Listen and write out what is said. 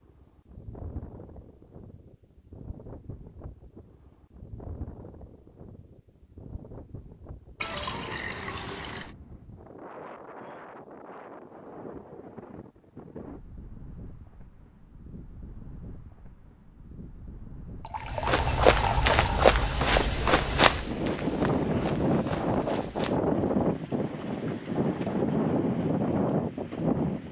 (no speech)